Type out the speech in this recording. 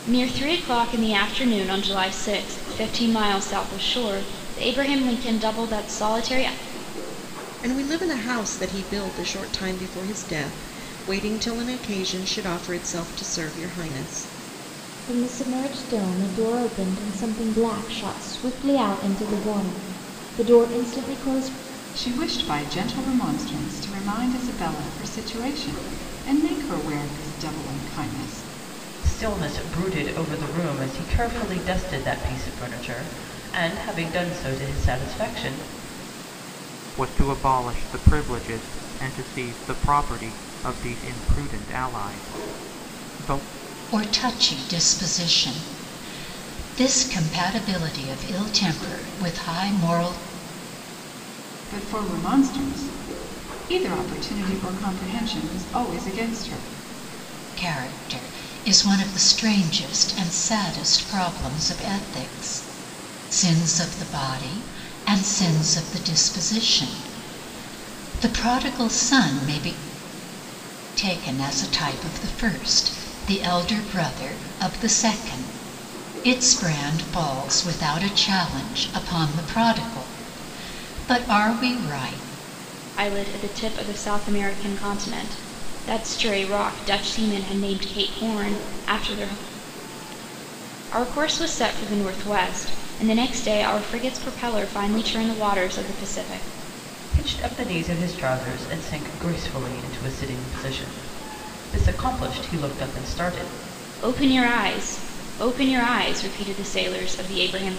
Near 3 o'clock in the afternoon on July 6th, 15 miles south of shore, the Abraham Lincoln doubled that solitary... And we live in a house that he built a short time before his death, waiting till an occasion should offer itself to serve your highness. From the submerged dome, a door opened and something black shot swiftly out into the water. The door instantly closed. She wished by gentle remonstrance to remind Isabella of her situation and make her aware of his double unkindness. Stillness brooded over the room as he carefully dusted that piece of furniture, and, having done so to his satisfaction, was to abolish the privileges and to seize the property of these imprudent allies. Or touchy disposition. This compatibility of ill temper with high moral... But for remonstrance, either opportunity or comprehension was always against her. Character is one of the strangest and saddest problems of ethics. Sins of the body and sins of the disposition. The prodigal son may be taken as a type of the first, the elder brother of the second. Its brand falls without a challenge upon the prodigal. But are we right? Islet at the tip of the South American continent. That stray rock Dutch seamen had named Cape Horn after their... Our course was set for the northwest, and the next day our frigate's propeller finally churned the waters of the Pacific. Hitched up the knees of his trousers and sank gracefully into a sitting position. This accomplished, he looked up and started. "Open your eyes! Open your eyes!" repeated the sailors of the Abraham